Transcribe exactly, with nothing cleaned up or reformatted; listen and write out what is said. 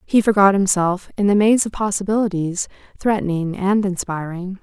He forgot himself in the maze of possibilities, threatening and inspiring.